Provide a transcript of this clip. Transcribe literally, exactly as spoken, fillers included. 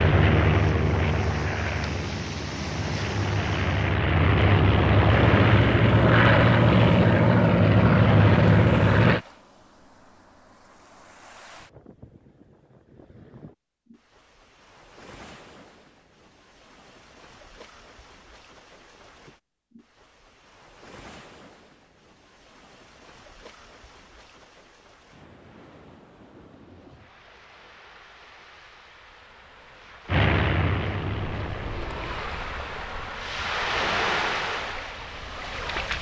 (no speech)